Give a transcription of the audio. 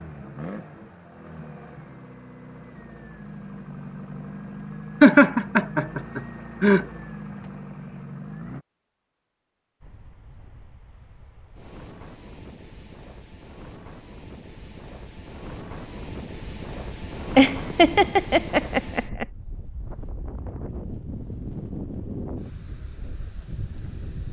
(no speech)